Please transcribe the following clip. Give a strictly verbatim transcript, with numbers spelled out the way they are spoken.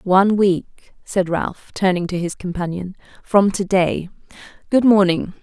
"One week," said Ralph, turning to his companion. "From today. Good morning.